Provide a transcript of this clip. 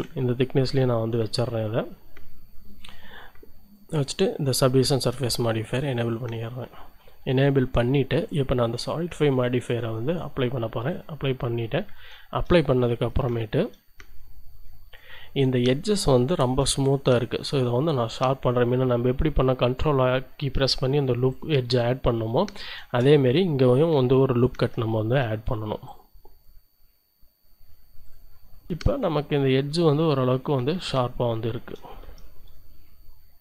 இந்த thicknessலயே நான் வந்து வெச்சறேன் இத வச்சிட்டு இந்த subdivision surface modifier enable பண்ணிடுறேன் enable பண்ணிட்டு இப்போ நான் அந்த solidify modifier வந்து அப்ளை பண்ண போறேன் அப்ளை பண்ணிட்டேன் அப்ளை பண்ணதுக்கு அப்புறமேட்டு இந்த edges வந்து ரொம்ப ஸ்மூத்தா இருக்கு சோ இத வந்து நான் ஷார்ப் பண்றேன் மீனா நம்ம எப்படி பண்ண கண்ட்ரோல் கீ பிரஸ் பண்ணி அந்த லூப் edge ஆட் பண்ணோமோ அதே மாதிரி இங்கேயும் வந்து ஒரு லூப் கட் நம்ம வந்து ஆட் பண்ணனும் இப்போ நமக்கு இந்த edge வந்து ஓரளவுக்கு வந்து ஷார்ப்பா வந்து இருக்கு